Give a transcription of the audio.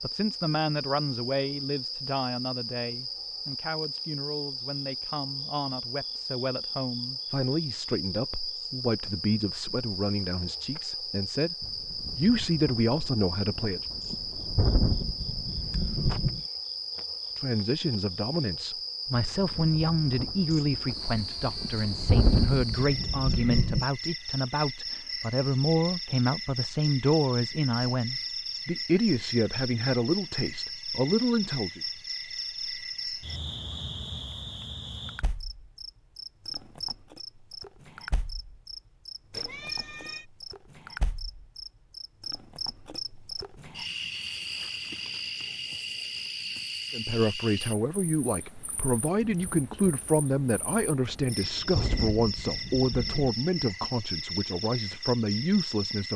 But since the man that runs away lives to die another day, and cowards' funerals, when they come, are not wept so well at home. Finally he straightened up, wiped the beads of sweat running down his cheeks, and said, "You see that we also know how to play it. Transitions of dominance." Myself when young did eagerly frequent doctor and saint, and heard great argument about it and about, but evermore came out by the same door as in I went. The idiocy of having had a little taste, a little intelligence. And paraphrase however you like, provided you conclude from them that I understand disgust for oneself, or the torment of conscience which arises from the uselessness of